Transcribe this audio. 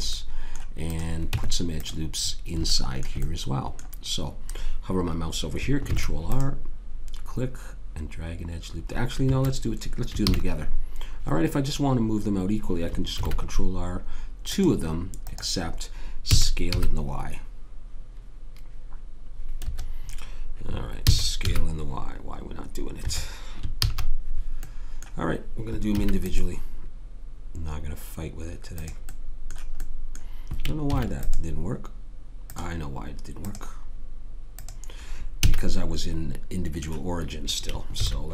and put some edge loops inside here as well. So hover my mouse over here, Control R, click and drag an edge loop. Actually, no, let's do them together. All right, if I just want to move them out equally, I can just go Control R, 2 of them, except scale it in the Y. All right, scale in the Y. Why are we not doing it? All right, we're going to do them individually. I'm not going to fight with it today. I don't know why that didn't work. I know why it didn't work. Because I was in individual origins still. So